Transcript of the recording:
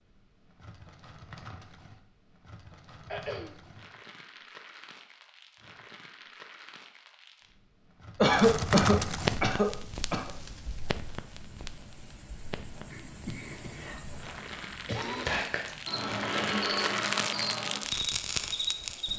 Back.